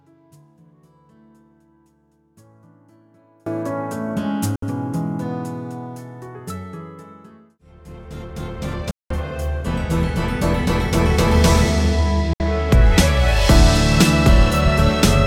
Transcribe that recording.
(no speech)